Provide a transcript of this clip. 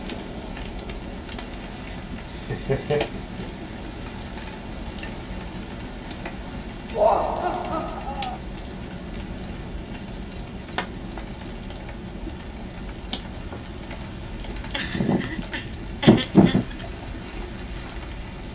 (no speech)